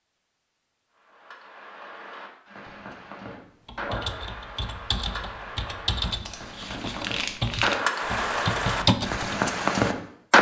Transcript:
(no speech)